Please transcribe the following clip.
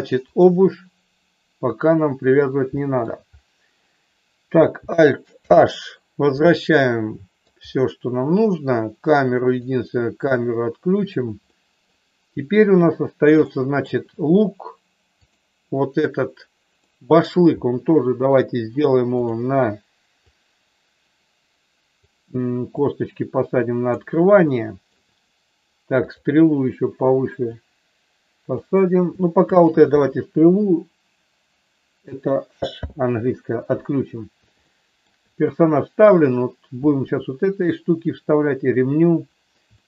Значит, обувь пока нам привязывать не надо. Так, Alt-H. Возвращаем все, что нам нужно. Камеру, единственную камеру отключим. Теперь у нас остается, значит, лук. Вот этот башлык, он тоже, давайте сделаем его на косточки, посадим на открывание. Так, стрелу еще повыше посадим. Ну, пока вот это, давайте стрелу, это H английская, отключим. Персонаж вставлен, вот будем сейчас вот этой штуки вставлять и ремню.